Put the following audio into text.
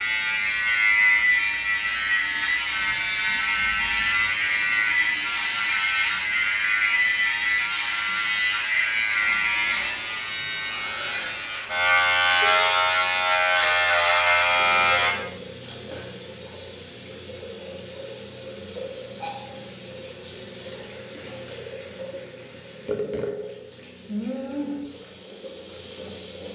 (no speech)